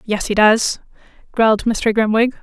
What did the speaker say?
"Yes, he does," growled Mr. Grimwig.